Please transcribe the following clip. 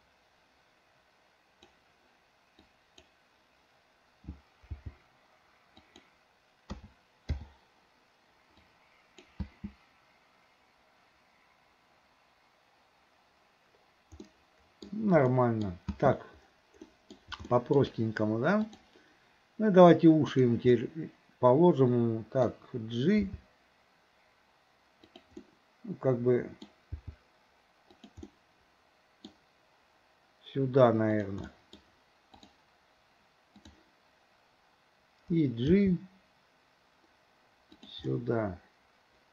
Нормально. Так, по-простенькому, да? Ну, давайте уши им теперь положим. Так, G. Ну, как бы сюда, наверное. И G сюда.